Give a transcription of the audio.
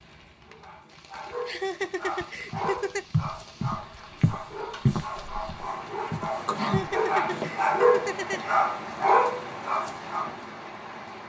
(no speech)